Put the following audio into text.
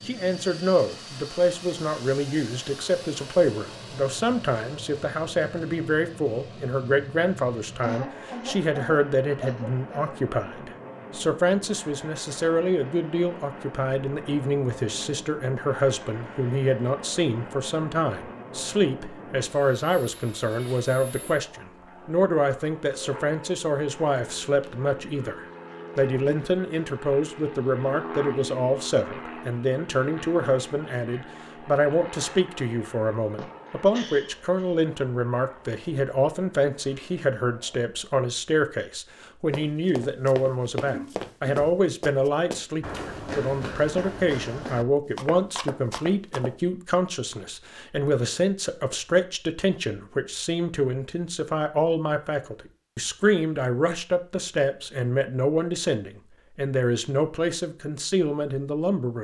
He answered no, the place was not really used except as a playroom, though sometimes, if the house happened to be very full, in her great-grandfather's time, she had heard that it had been occupied. Sir Francis was necessarily a good deal occupied in the evening with his sister and her husband, whom he had not seen for some time. Sleep, as far as I was concerned, was out of the question, nor do I think that Sir Francis or his wife slept much either. Lady Linton interposed with the remark that it was all settled, and then, turning to her husband, added, "But I want to speak to you for a moment," upon which Colonel Linton remarked that he had often fancied he had heard steps on his staircase, when he knew that no one was about. I had always been a light sleeper, but on the present occasion I woke at once to complete and acute consciousness, and with a sense of stretched attention which seemed to intensify all my faculties. Screamed, I rushed up the steps and met no one descending, and there is no place of concealment in the lumber room.